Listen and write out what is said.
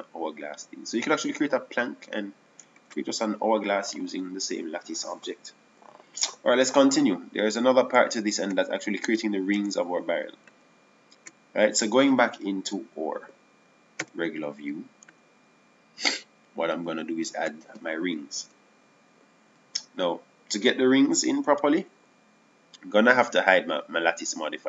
hourglass thing. So you can actually create a plank and create just an hourglass using the same lattice object. Alright, let's continue. There is another part to this, and that's actually creating the rings of our barrel. Alright, so going back into our regular view, what I'm going to do is add my rings. Now, to get the rings in properly, I'm going to have to hide my lattice modifier.